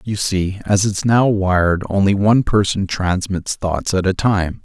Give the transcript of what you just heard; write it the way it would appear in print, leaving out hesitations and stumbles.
You see, as it's now wired, only one person transmits thoughts at a time.